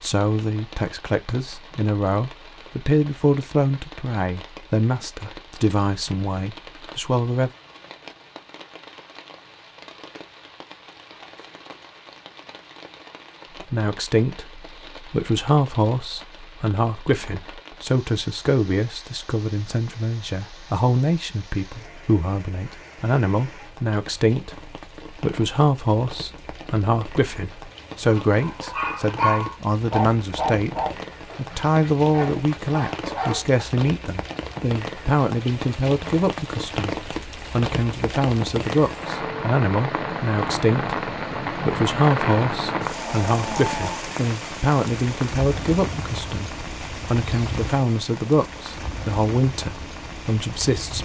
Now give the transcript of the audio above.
So the tax collectors, in a row, appeared before the throne to pray their master to devise some way to swallow the revenue. Now extinct, which was half horse and half griffin. Sotus of Scobius discovered in Central Asia a whole nation of people who hibernate. An animal, now extinct, which was half horse and half griffin. So great, said they, are the demands of state, a tithe of all that we collect will scarcely meet them. They've apparently been compelled to give up the custom on account of the foulness of the brooks. An animal, now extinct, which was half horse and half griffin. They've apparently been compelled to give up the custom on account of the foulness of the brooks. The whole winter one subsists